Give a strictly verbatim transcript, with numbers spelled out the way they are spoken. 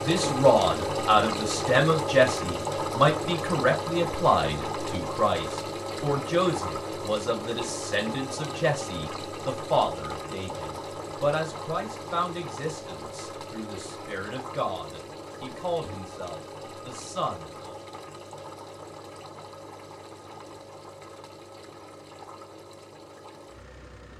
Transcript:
This rod out of the stem of Jesse might be correctly applied to Christ, for Joseph was of the descendants of Jesse, the father of David. But as Christ found existence through the Spirit of God, he called himself the Son of God.